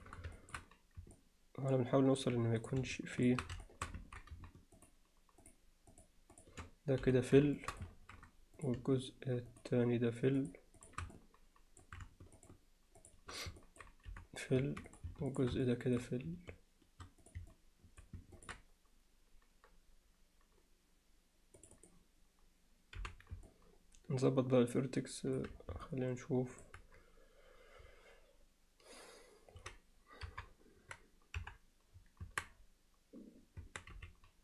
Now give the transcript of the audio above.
هنا بنحاول نوصل ان ما يكونش فيه ده كده فل والجزء التاني ده فل والجزء ده كده فل. نظبط بقى الفيرتكس، خلينا نشوف.